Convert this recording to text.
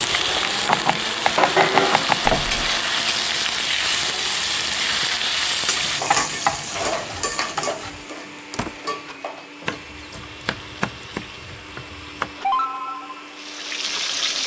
(no speech)